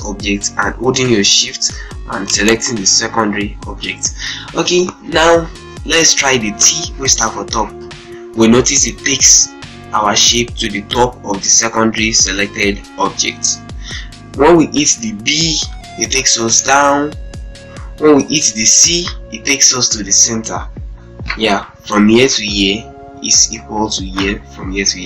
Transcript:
object and holding your shift and selecting the secondary object. Okay, now let's try the T we start for top. We notice it takes our shape to the top of the secondary selected object. When we hit the B, it takes us down. When we hit the C, it takes us to the center. Yeah, from here to here is equal to here, from here to here.